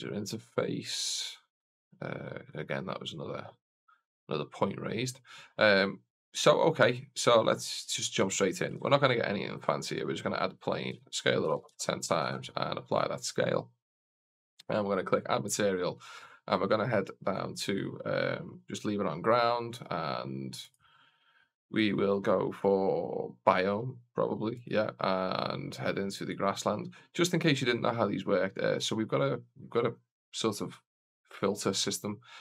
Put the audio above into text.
interface. Again, that was another point raised. So let's just jump straight in. We're not going to get anything fancy here. We're just going to add a plane, scale it up 10 times, and apply that scale. And we're going to click Add Material, and we're going to head down to just leave it on ground, and we will go for biome, probably, yeah, and head into the grassland. Just in case you didn't know how these worked, so we've got a sort of filter system.